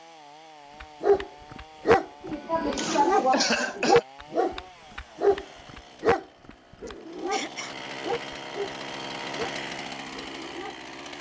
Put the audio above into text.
(no speech)